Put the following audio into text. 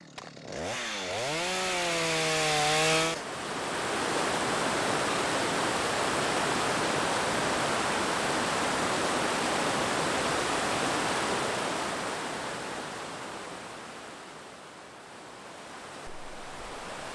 (no speech)